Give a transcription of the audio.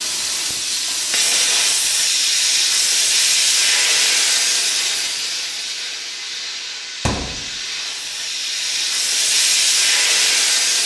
(no speech)